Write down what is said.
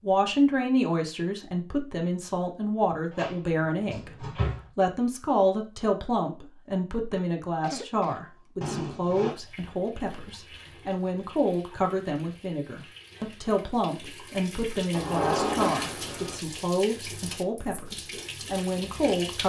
Wash and drain the oysters and put them in salt and water that will bear an egg. Let them scald till plump and put them in a glass jar with some cloves and whole peppers, and when cold, cover them with vinegar. Till plump and put them in a glass jar with some cloves and whole peppers, and when cold,